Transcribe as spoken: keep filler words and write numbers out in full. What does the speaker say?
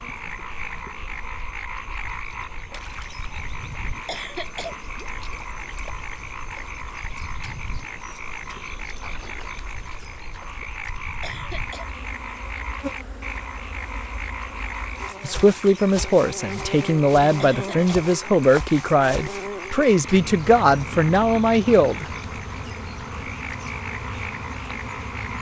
Swiftly from his horse, and taking the lad by the fringe of his hauberk, he cried, "Praise be to God, for now am I healed."